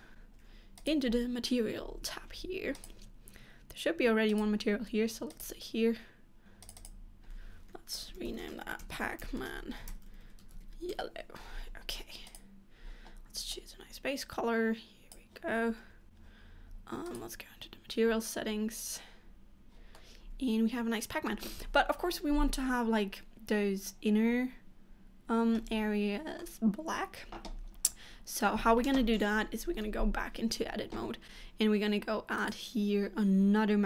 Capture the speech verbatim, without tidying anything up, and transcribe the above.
into the material tab here. There should be already one material here, so let's say here. Let's rename that Pac-Man yellow. Okay. Let's choose a nice base color. Here we go. Um, let's go into the material settings. And we have a nice Pac-Man. But of course we want to have like those inner um, areas black. So how we're gonna do that is we're gonna go back into edit mode and we're gonna go add here another